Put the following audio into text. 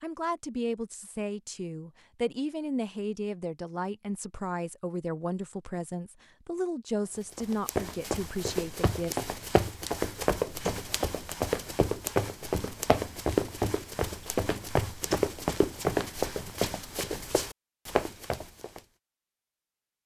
I'm glad to be able to say, too, that even in the heyday of their delight and surprise over their wonderful presents, the little Josephs did not forget to appreciate the gifts.